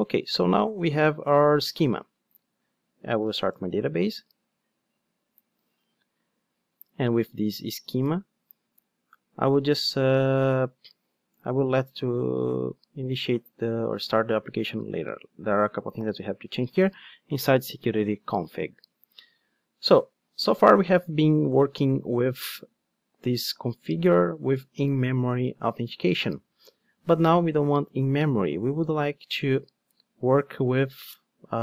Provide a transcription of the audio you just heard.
Okay, so now we have our schema. I will start my database, and with this schema I will just I will let to initiate or start the application later. There are a couple of things that we have to change here inside security config. So far we have been working with this configure with in-memory authentication, but now we don't want in-memory. We would like to work with